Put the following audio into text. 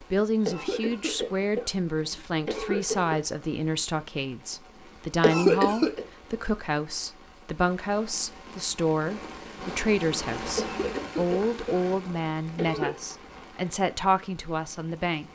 Buildings of huge squared timbers flanked 3 sides of the inner stockades: the dining hall, the cookhouse, the bunkhouse, the store, the trader's house. Old man met us, and sat talking to us on the bank.